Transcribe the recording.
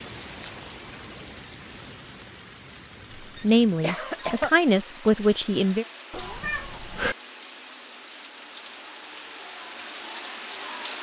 namely, the kindness with which he invariably